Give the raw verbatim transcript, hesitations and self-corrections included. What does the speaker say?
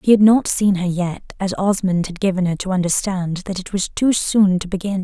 He had not seen her yet, as Osmond had given her to understand that it was too soon to begin.